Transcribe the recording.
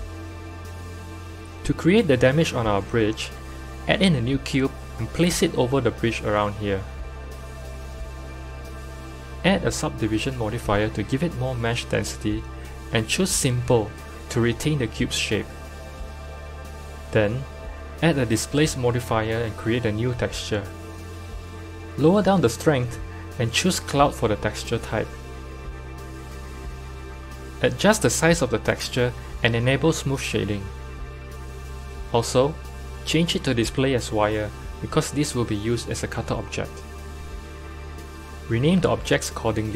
To create the damage on our bridge, add in a new cube and place it over the bridge around here. Add a subdivision modifier to give it more mesh density and choose simple to retain the cube's shape. Then, add a displace modifier and create a new texture. Lower down the strength and choose cloud for the texture type. Adjust the size of the texture and enable smooth shading. Also, change it to display as wire because this will be used as a cutter object. Rename the objects accordingly.